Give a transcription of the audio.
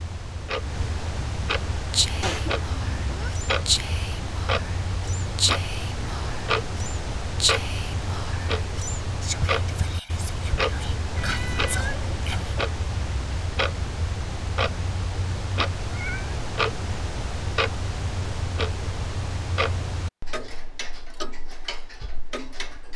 (no speech)